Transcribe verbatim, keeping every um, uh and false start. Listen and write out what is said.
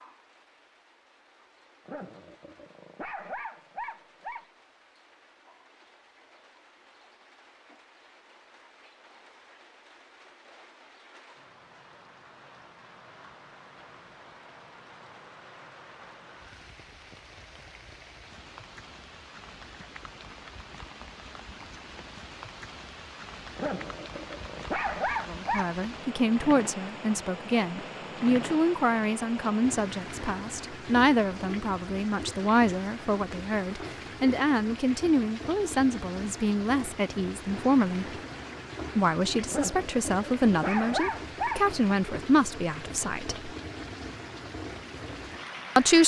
However, he came towards her and spoke again. Mutual inquiries on common subjects passed, neither of them probably much the wiser for what they heard, and Anne continuing fully sensible as being less at ease than formerly. Why was she to suspect herself of another motive? Captain Wentworth must be out of sight. I'll choose